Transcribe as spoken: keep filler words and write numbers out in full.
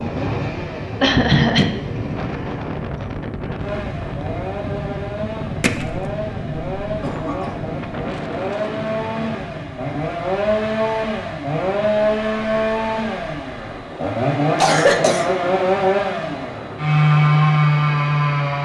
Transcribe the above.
(no speech)